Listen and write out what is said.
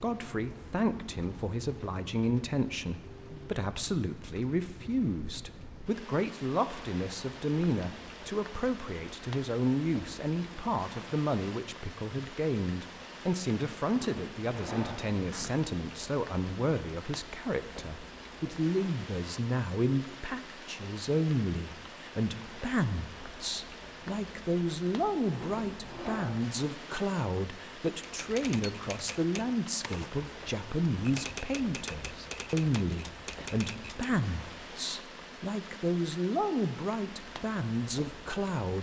Godfrey thanked him for his obliging intention, but absolutely refused, with great loftiness of demeanour, to appropriate to his own use any part of the money which Pickle had gained, and seemed affronted at the other's entertaining a sentiment so unworthy of his character. "It labours now in patches only, and bands, like those long bright bands of cloud that train across the landscape of Japanese painters, only, and bands, like those long bright bands of cloud